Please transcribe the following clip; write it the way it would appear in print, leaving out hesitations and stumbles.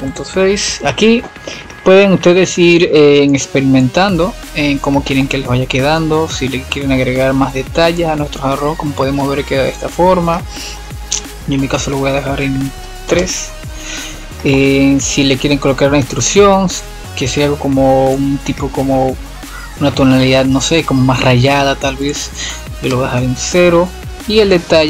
.6. Aquí pueden ustedes ir experimentando en cómo quieren que les vaya quedando, si le quieren agregar más detalles a nuestros arroz, como podemos ver queda de esta forma. Yo en mi caso lo voy a dejar en 3. Si le quieren colocar una instrucción que sea algo como un tipo, como una tonalidad, no sé, como más rayada tal vez, yo lo voy a dejar en 0. Y el detalle